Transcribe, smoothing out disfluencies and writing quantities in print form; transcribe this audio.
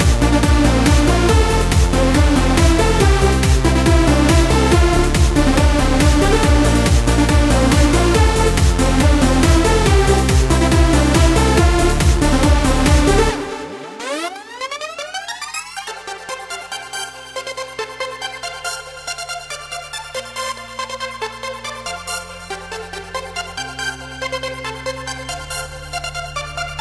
(no speech)